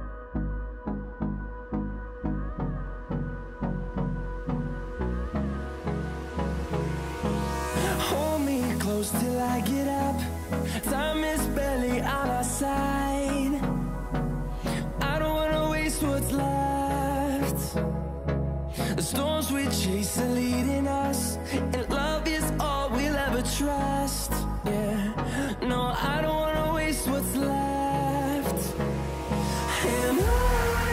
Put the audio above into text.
Hold me close till I get up. Time is barely on our side. I don't wanna waste what's left. The storms we chase are leading us, and love is all we'll ever trust. Yeah, no, I don't wanna waste what's left. And